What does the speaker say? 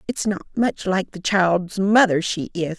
It's not much like the child's mother she is.